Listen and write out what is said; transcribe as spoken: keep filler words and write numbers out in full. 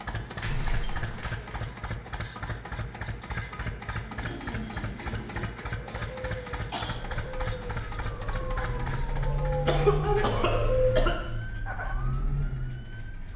(no speech)